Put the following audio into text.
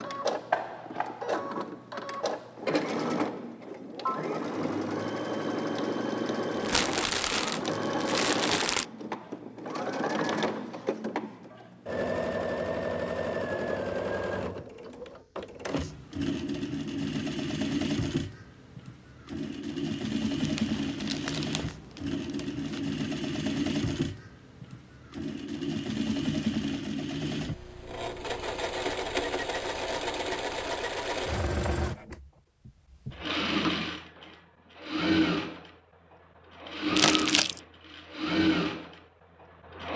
(no speech)